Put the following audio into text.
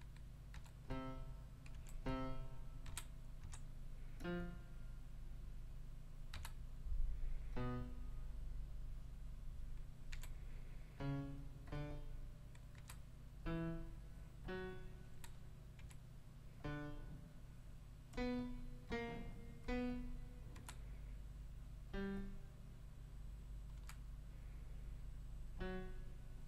(no speech)